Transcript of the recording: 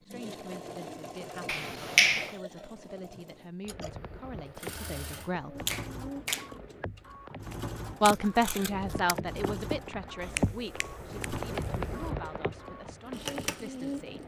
Strange coincidences did happen. There was a possibility that her movements were correlated to those of Grell. While confessing to herself that it was a bit treacherous and weak, she proceeded to ignore Valdos with astonishing consistency,